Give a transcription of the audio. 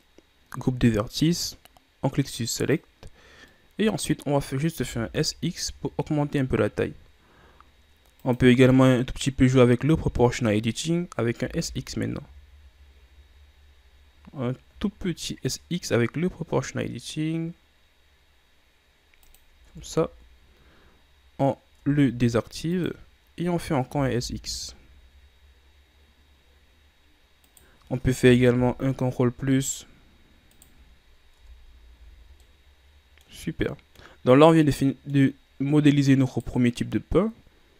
groupe de vertices, on clique sur Select et ensuite on va juste faire un SX pour augmenter un peu la taille. On peut également un tout petit peu jouer avec le Proportional Editing avec un SX maintenant. Un tout petit SX avec le Proportional Editing. Comme ça. On le désactive et on fait encore un SX. On peut faire également un CTRL+. Super. Donc là, on vient de modéliser notre premier type de pain.